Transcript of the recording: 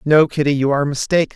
No, Kitty, you are mistaken.